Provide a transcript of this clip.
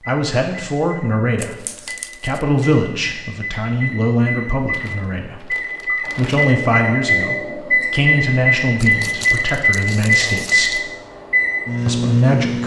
I was headed for Nareda, capital village of the tiny lowland republic of Nareda, which only 5 years ago came into national being as a protectorate of the United States. As by magic,